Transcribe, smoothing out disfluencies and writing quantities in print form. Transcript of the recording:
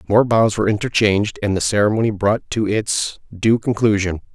More bows were interchanged, and the ceremony brought to its due conclusion.